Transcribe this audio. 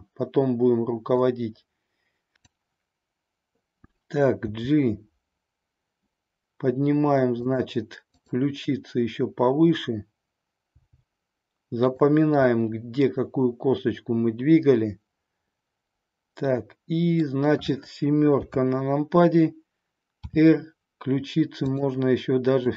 потом будем руководить. Так, G. Поднимаем, значит, ключицы еще повыше. Запоминаем, где какую косточку мы двигали. Так, и, значит, 7 на нампаде. R. Ключицы можно еще даже